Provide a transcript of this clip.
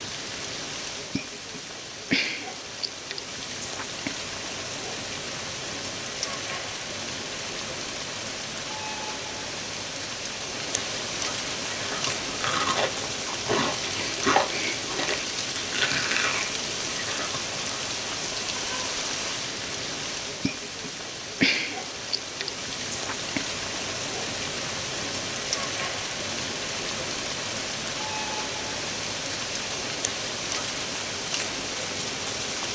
(no speech)